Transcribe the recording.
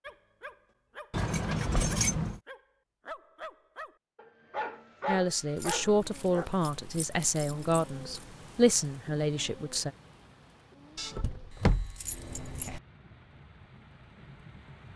Carelessly, it was sure to fall apart at his essay on gardens. "Listen," her ladyship would say.